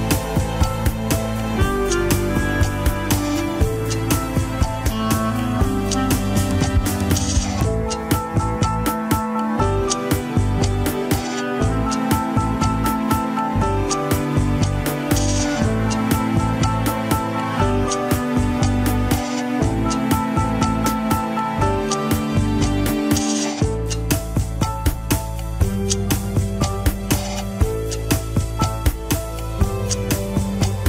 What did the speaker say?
(no speech)